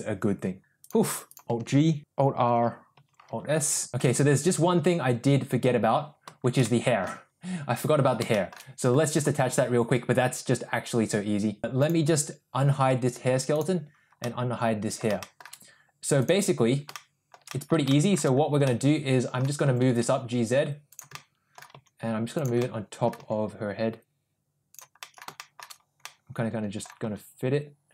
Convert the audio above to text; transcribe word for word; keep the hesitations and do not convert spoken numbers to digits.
a good thing. Oof, Alt G, Alt R, Alt S. Okay, so there's just one thing I did forget about, which is the hair. I forgot about the hair. So let's just attach that real quick, but that's just actually so easy. Let me just unhide this hair skeleton and unhide this hair. So basically, it's pretty easy. So what we're gonna do is I'm just gonna move this up, G Z, and I'm just gonna move it on top of her head. I'm kind of, kind of just gonna fit it